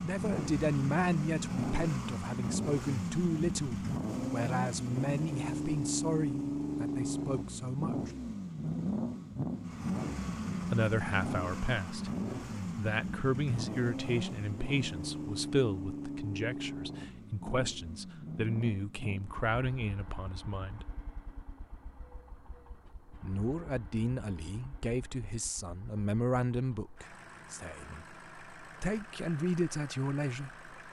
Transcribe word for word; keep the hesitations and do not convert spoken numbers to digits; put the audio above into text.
Never did any man yet repent of having spoken too little, whereas many have been sorry that they spoke so much. Another half hour passed. That curbing his irritation and impatience was filled with the conjectures and questions that anew came crowding in upon his mind. Nur ad-Din Ali gave to his son a memorandum book, saying, "Take and read it at your leisure.